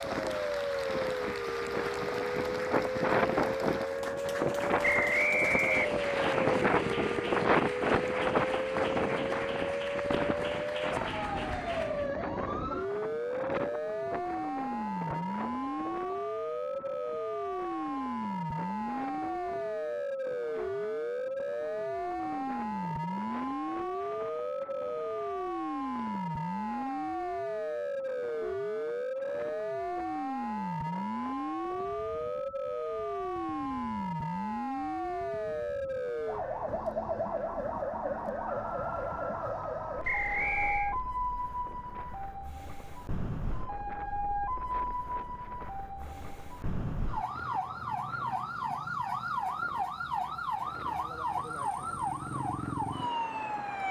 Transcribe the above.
(no speech)